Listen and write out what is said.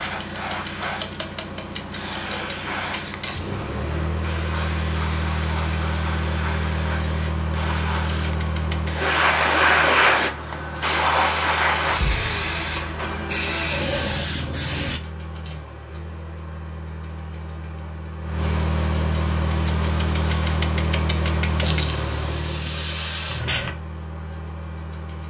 (no speech)